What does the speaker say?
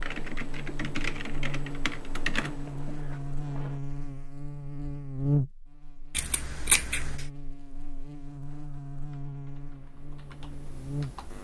(no speech)